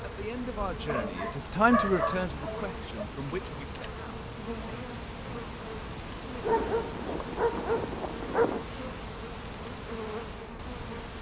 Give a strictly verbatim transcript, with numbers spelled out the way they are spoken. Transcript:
At the end of our journey, it is time to return to the question from which we set out.